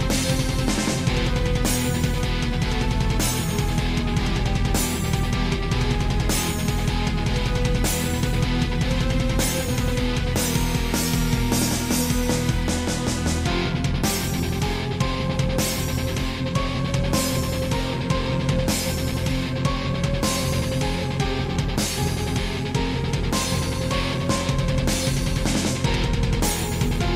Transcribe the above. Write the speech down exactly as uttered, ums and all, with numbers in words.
(no speech)